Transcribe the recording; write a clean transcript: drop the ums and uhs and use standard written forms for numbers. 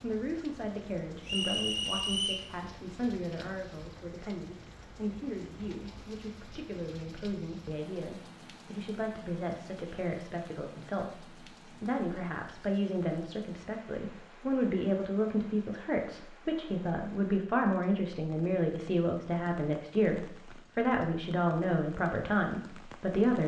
On the roof inside the carriage, umbrellas, walking stick, hats, and sundry other articles were dependent, and hindered view, which was particularly imposing to the idea that he should like to possess such apparent spectacles himself. Then, perhaps, by using them circumspectly, one would be able to look into people's hearts, which, he thought, would be far more interesting than merely to see what was to happen next year, for that we should all know in proper time, but the other